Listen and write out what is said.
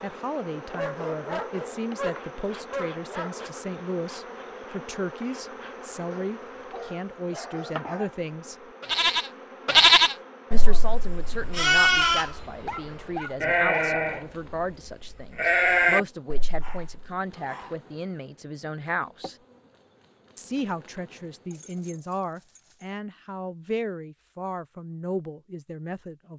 At holiday time, however, it seems that the post trader sends to St. Louis for turkeys, celery, canned oysters, and other things. Mr. Salton would certainly not be satisfied at being treated as an outsider with regard to such things, most of which had points of contact with the inmates of his own house. See how treacherous these Indians are, and how very far from noble is their method of